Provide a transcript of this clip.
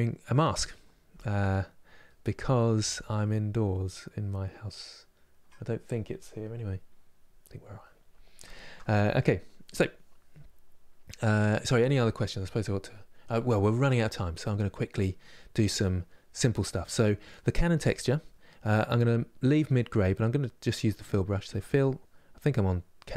a mask because I'm indoors in my house. I don't think it's here anyway. I think we're on. Okay, so sorry, any other questions? I suppose I ought to. Well, we're running out of time, so I'm going to quickly do some simple stuff. So the Canon texture, I'm going to leave mid-grey, but I'm going to just use the fill brush. So fill, I think I'm on